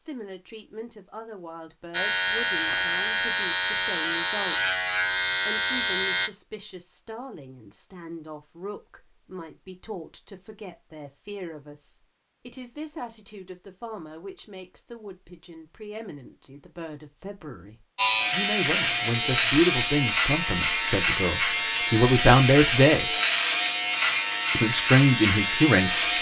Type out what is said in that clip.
Similar treatment of other wild birds would in time produce the same result, and even the suspicious starling and stand-off rook might be taught to forget their fear of us. It is this attitude of the farmer which makes the wood pigeon preeminently the bird of February. "You may wait when such beautiful things come from it," said the girl. "See what we found there today. Isn't it strange in his hearing